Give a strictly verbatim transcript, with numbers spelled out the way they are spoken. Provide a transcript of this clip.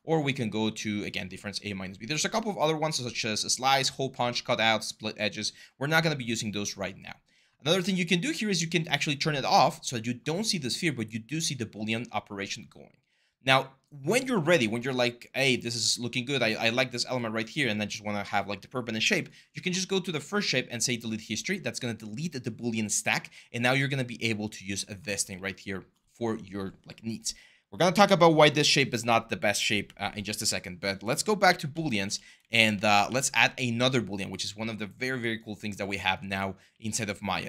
Or we can go to, again, difference A minus B. There's a couple of other ones such as a slice, hole punch, cutout, split edges. We're not going to be using those right now. Another thing you can do here is you can actually turn it off so that you don't see the sphere, but you do see the Boolean operation going. Now, when you're ready, when you're like, hey, this is looking good, I, I like this element right here, and I just want to have like the perpendicular shape, you can just go to the first shape and say delete history. That's going to delete the Boolean stack, and now you're going to be able to use a vesting right here for your like needs. We're going to talk about why this shape is not the best shape uh, in just a second, but let's go back to Booleans and uh, let's add another Boolean, which is one of the very, very cool things that we have now inside of Maya.